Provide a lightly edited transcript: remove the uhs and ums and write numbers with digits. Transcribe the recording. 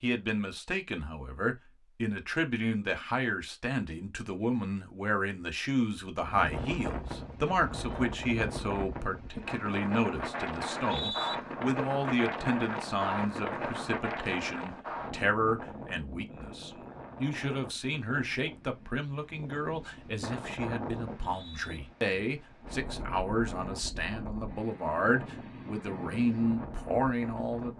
He had been mistaken, however, in attributing the higher standing to the woman wearing the shoes with the high heels, the marks of which he had so particularly noticed in the snow, with all the attendant signs of precipitation, terror, and weakness. You should have seen her shake the prim-looking girl as if she had been a palm tree. 6 hours on a stand on the boulevard, with the rain pouring all the